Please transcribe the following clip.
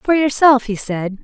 For yourself, he said.